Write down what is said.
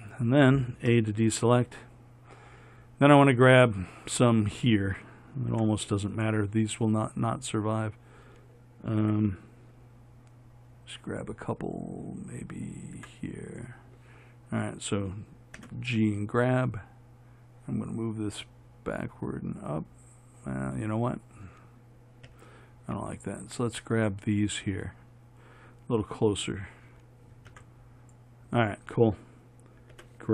and then A to deselect. Then I want to grab some here. It almost doesn't matter. These will not survive. Just grab a couple maybe here. Alright, so G and grab. I'm going to move this backward and up. You know what? I don't like that. So let's grab these here. A little closer. Alright, cool.